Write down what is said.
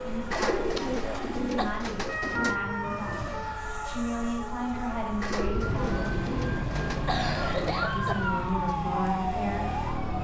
Exactly. And imagine planning that. You plan for heading to a family retreat, organizing your floral affair,